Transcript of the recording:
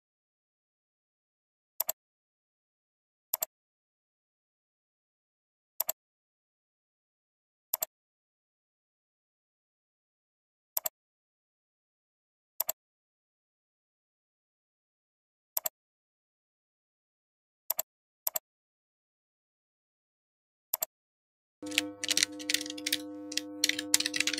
(no speech)